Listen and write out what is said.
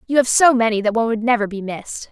You have so many that one would never be missed.